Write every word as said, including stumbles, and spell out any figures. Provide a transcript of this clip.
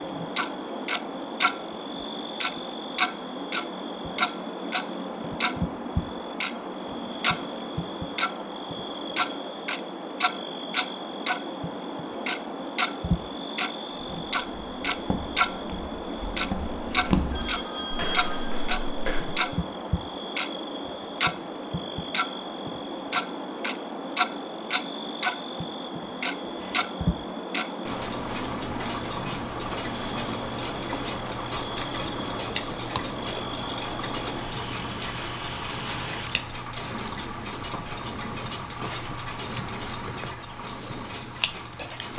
(no speech)